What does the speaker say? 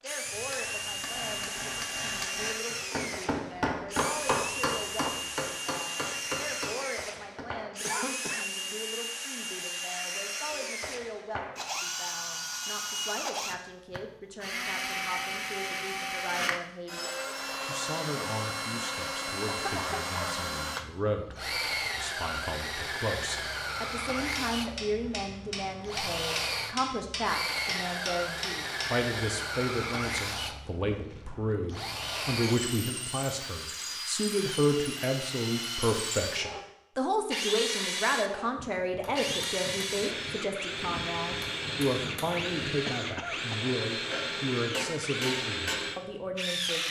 Therefore, if my friends do a little creepy in there, there's always a serial weapon. Therefore, if my friends do a little creepy in there, there's always a serial weapon to be found. Not the slightest, Captain Kidd, returned Captain Hawkins, who was a recent arrival in Hades. He sauntered on a few steps toward the picture house and into the road. Spine followed her close. At the same time that weary men demand your pay, accomplished facts demand guarantee. Cited this favorite answer, the label Peru, under which we have classed her, suited her to absolute perfection. The whole situation is rather contrary to etiquette, don't you think? Suggested Conrad. You are finally taken aback, and really, you are excessively eager. The ordinances